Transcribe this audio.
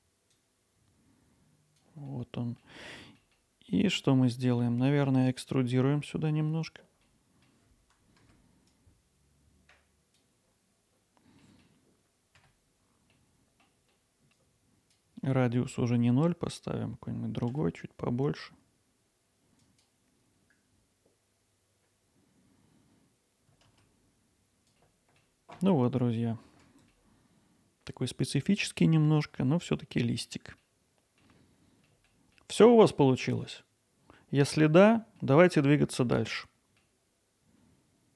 Вот он. И что мы сделаем? Наверное, экструдируем сюда немножко. Радиус уже не 0 поставим, какой-нибудь другой, чуть побольше. Ну вот, друзья. Такой специфический немножко, но все-таки листик. Все у вас получилось? Если да, давайте двигаться дальше.